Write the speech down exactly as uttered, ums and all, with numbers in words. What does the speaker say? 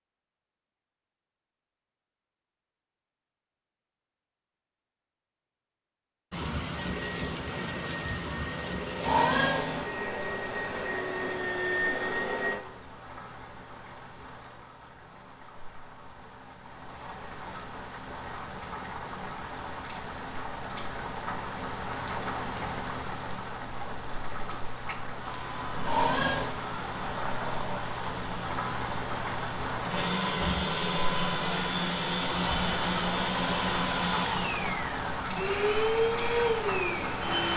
(no speech)